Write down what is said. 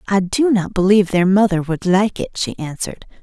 "I do not believe their mother would like it," she answered.